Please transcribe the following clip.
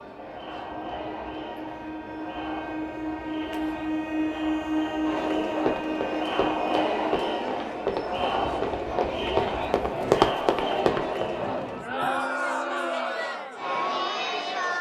(no speech)